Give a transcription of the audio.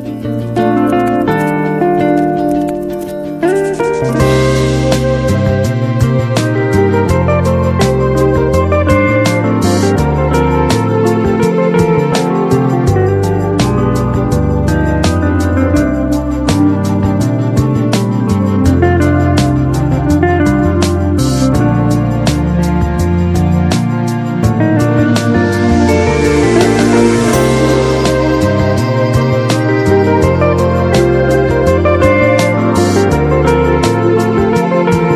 (no speech)